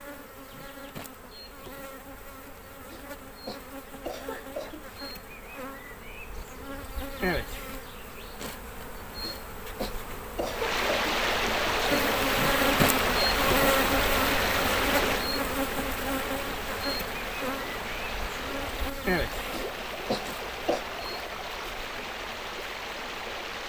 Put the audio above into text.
Evet. Evet.